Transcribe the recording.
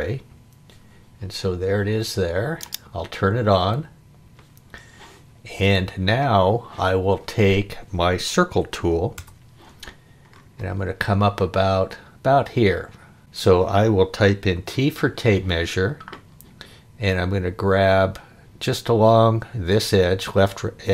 Okay. And so there it is there. I'll turn it on. And now I will take my circle tool and I'm going to come up about here. So I will type in T for tape measure, and I'm going to grab just along this edge, left